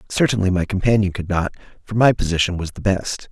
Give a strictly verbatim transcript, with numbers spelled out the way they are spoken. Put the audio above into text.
Certainly my companion could not, for my position was the best.